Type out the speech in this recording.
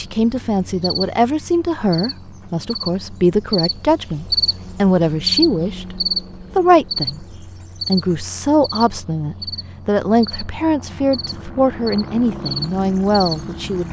She came to fancy that whatever seemed to her must, of course, be the correct judgment, and whatever she wished, the right thing, and grew so obstinate that at length her parents feared to thwart her in anything, knowing well that she would